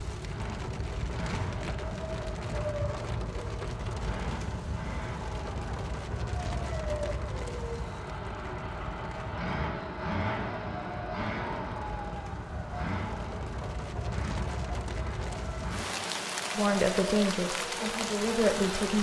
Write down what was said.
Warned of the dangers and had deliberately taken